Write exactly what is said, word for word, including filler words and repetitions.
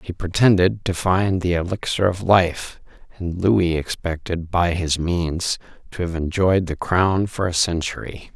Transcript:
He pretended to find the elixir of life, and Louis expected, by his means, to have enjoyed the crown for a century.